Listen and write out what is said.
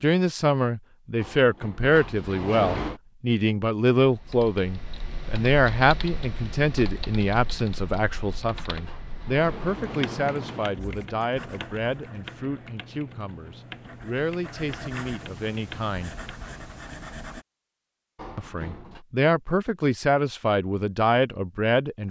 During the summer, they fare comparatively well, needing but little clothing, and they are happy and contented in the absence of actual suffering. They are perfectly satisfied with a diet of bread and fruit and cucumbers, rarely tasting meat of any kind. They are perfectly satisfied with a diet of bread and